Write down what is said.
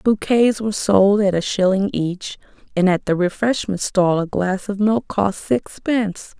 Bouquets were sold at $1 each, and at the refreshment stall a glass of milk cost 6 pence.